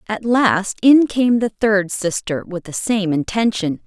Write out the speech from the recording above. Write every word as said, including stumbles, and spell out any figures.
At last in came the third sister with the same intention.